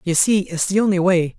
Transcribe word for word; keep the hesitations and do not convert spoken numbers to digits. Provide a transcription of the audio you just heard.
You see, it's the only way.